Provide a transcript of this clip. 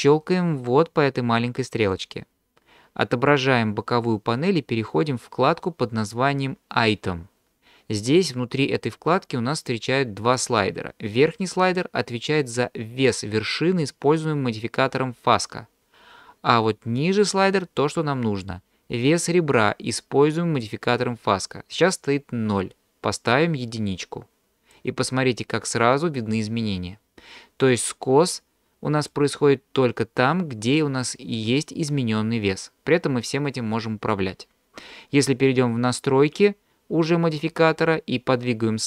Щелкаем вот по этой маленькой стрелочке. Отображаем боковую панель и переходим в вкладку под названием Item. Здесь внутри этой вкладки у нас встречают два слайдера. Верхний слайдер отвечает за вес вершины, используемым модификатором FASCA. А вот ниже слайдер то, что нам нужно. Вес ребра, используемым модификатором FASCA. Сейчас стоит 0. Поставим единичку. И посмотрите, как сразу видны изменения. То есть скос у нас происходит только там, где у нас есть измененный вес. При этом мы всем этим можем управлять. Если перейдем в настройки уже модификатора и подвигаем